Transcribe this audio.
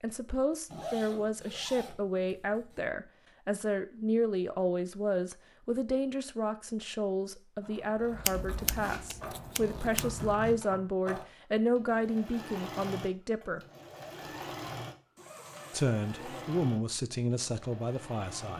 And suppose there was a ship away out there, as there nearly always was, with the dangerous rocks and shoals of the outer harbor to pass, with precious lives on board and no guiding beacon on the Big Dipper. Turned, a woman was sitting in a settle by the fireside.